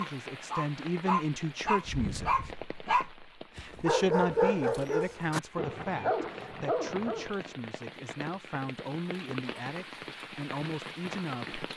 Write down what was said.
extend even into church music. This should not be, but it accounts for the fact that true church music is now found only in the attic and almost eaten up